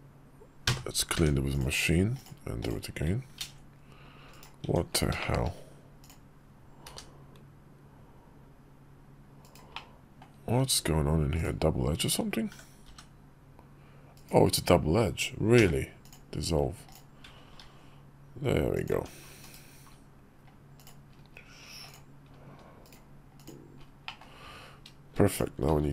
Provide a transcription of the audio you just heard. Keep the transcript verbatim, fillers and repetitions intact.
Let's clean it with a machine and do it again. What the hell? What's going on in here? Double edge or something? Oh, it's a double edge. Really? Dissolve. There we go. Perfect. Now we need